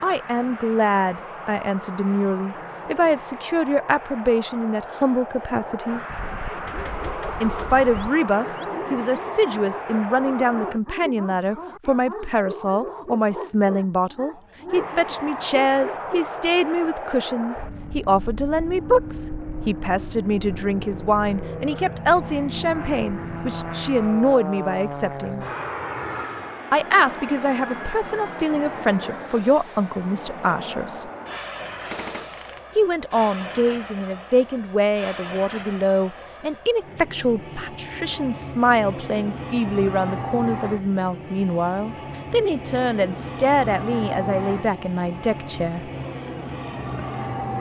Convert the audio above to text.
"I am glad," I answered demurely, "if I have secured your approbation in that humble capacity." In spite of rebuffs, he was assiduous in running down the companion ladder for my parasol or my smelling bottle. He fetched me chairs, he stayed me with cushions, he offered to lend me books, he pestered me to drink his wine, and he kept Elsie in champagne, which she annoyed me by accepting. "I ask because I have a personal feeling of friendship for your uncle, Mr. Ashurst," he went on, gazing in a vacant way at the water below, an ineffectual patrician smile playing feebly round the corners of his mouth meanwhile. Then he turned and stared at me as I lay back in my deck chair.